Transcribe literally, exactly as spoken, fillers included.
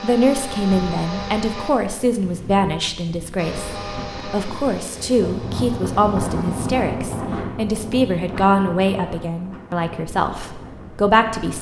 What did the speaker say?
The nurse came in then, and of course Susan was banished in disgrace. Of course, too, Keith was almost in hysterics, and his fever had gone way up again, like herself. Go back to be